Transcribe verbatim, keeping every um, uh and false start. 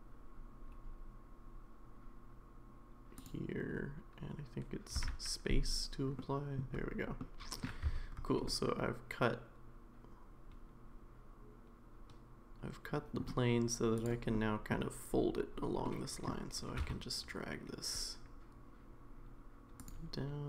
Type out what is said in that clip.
here, and I think it's space to apply. There we go. Cool. So I've cut I've cut the plane so that I can now kind of fold it along this line, so I can just drag this down.